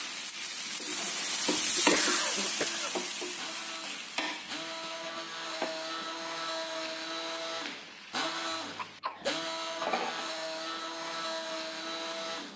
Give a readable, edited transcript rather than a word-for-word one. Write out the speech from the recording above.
(no speech)